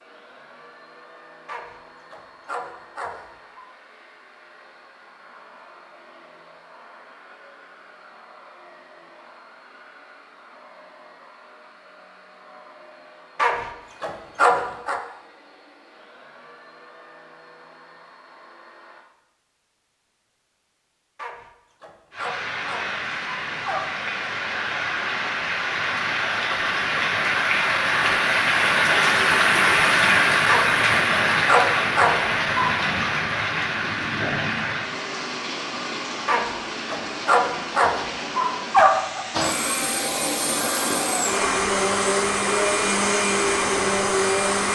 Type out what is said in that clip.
(no speech)